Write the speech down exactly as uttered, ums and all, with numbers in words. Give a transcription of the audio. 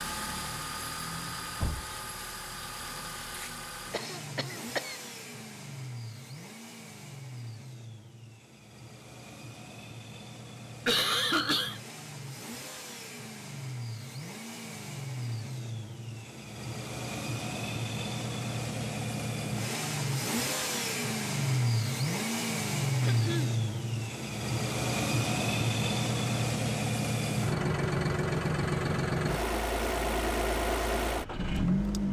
(no speech)